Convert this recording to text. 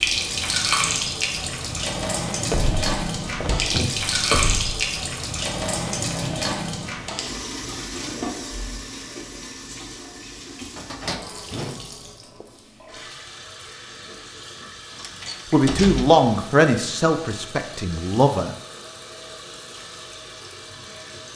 Would be too long for any self-respecting lover.